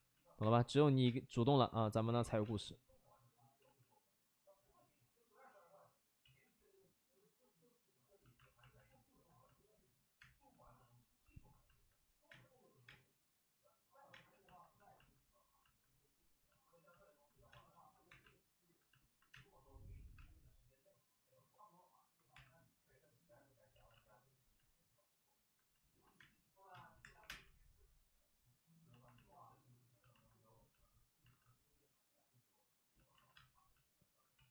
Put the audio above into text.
懂了吧？只有你主动了啊，咱们呢才有故事。